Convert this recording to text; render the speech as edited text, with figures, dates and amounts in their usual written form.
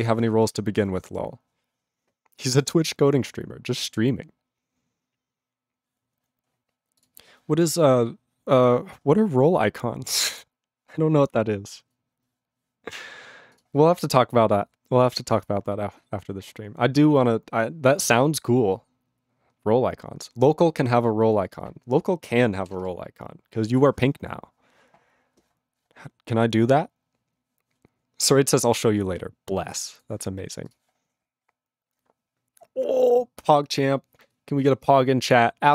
have any roles to begin with, lol. He's a Twitch coding streamer, just streaming. What is, what are role icons? I don't know what that is. We'll have to talk about that. We'll have to talk about that after the stream. I do want to, that sounds cool. Role icons. Local can have a role icon. Local can have a role icon, because you wear pink now. Can I do that? Sorry, it says I'll show you later. Bless. That's amazing. Oh, PogChamp. Can we get a Pog in chat?